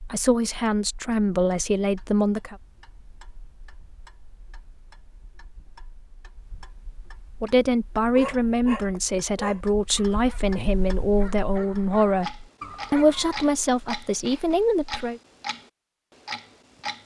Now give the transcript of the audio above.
I saw his hands tremble as he laid them on the cup. What dead and buried remembrances had I brought to life in him in all their olden horror, and will shut myself up this evening in the throat.